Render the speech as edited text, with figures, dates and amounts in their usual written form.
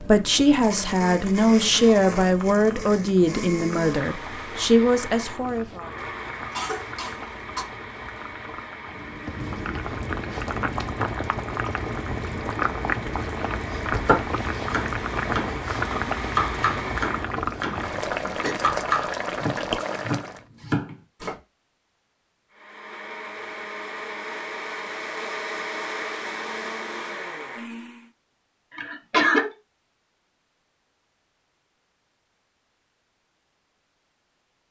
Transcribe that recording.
but she has had no share by word or deed in the murder. She was as horrified.